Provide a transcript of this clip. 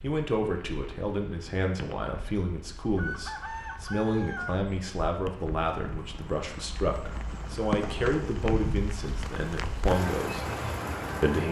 He went over to it, held it in his hands a while, feeling its coolness, smelling the clammy slaver of the lather in which the brush was struck. So I carried the boat of incense then at Quango's, and to him.